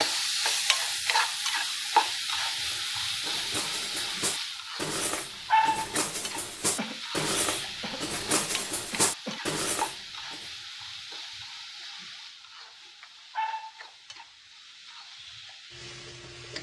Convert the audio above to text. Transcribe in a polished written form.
(no speech)